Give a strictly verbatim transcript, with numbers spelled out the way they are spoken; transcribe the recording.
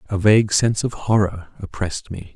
A vague sense of horror oppressed me.